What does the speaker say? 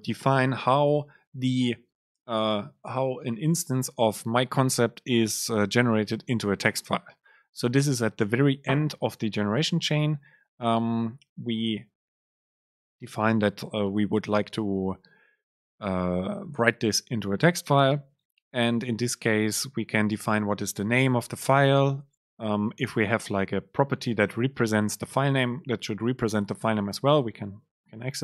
define how an instance of my concept is generated into a text file. So this is at the very end of the generation chain. We define that we would like to write this into a text file. And in this case, we can define what is the name of the file. If we have like a property that represents the file name, that should represent the file name as well, we can access